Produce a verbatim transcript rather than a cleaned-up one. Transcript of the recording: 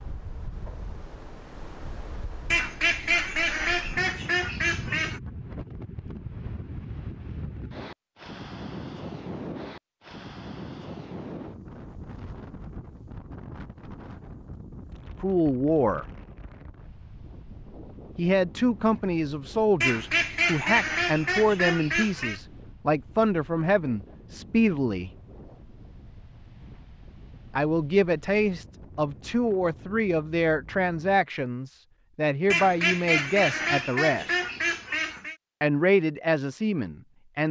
Cruel war. He had two companies of soldiers who hacked and tore them in pieces, like thunder from heaven, speedily. I will give a taste of two or three of their transactions, that hereby you may guess at the rest. And rated as a seaman,